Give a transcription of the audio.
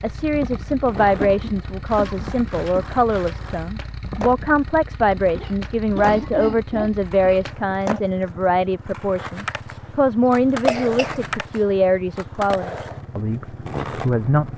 A series of simple vibrations will cause a simple or colorless tone, while complex vibrations, giving rise to overtones of various kinds and in a variety of proportions, cause more individualistic peculiarities of quality. A colleague who has not